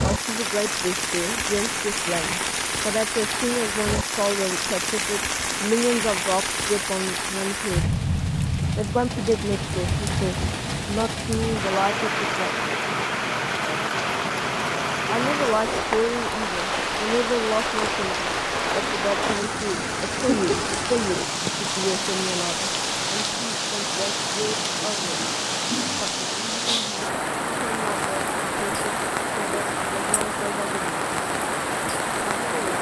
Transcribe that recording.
Watches a bright vista, rents this land, but at testing as one solver catches with millions of rocks drip on one plate. They've gone to bed next door, he says, not to the light of the clock. I never liked scoring either. I never lost my temper. After that time too. It's so weird, it's years from me another. And she comes back with others. But the reason he